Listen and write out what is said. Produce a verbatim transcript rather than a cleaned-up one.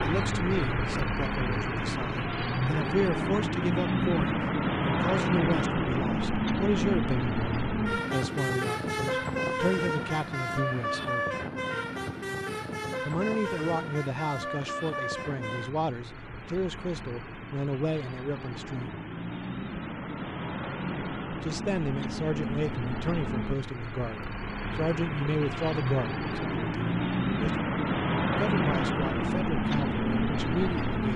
It looks to me, said Breckinridge with a sigh, that if we are forced to give up Corinth, the cause in the West will be lost. What is your opinion, Warren? Asked one of the officers, turning to the captain of whom we had spoken. From underneath a rock near the house gushed forth a spring, whose waters, clear as crystal, ran away in a rippling stream. Just then they met Sergeant Latham returning from posting the guard. Sergeant, you may withdraw the guard, said the lieutenant. Governed by a squad of Federal cavalry, which immediately